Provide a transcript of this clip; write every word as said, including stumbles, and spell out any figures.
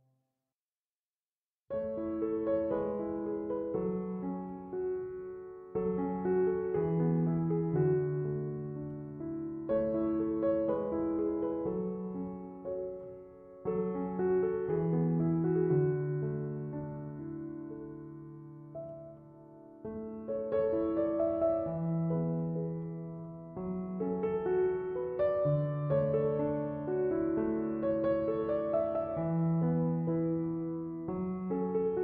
(no speech)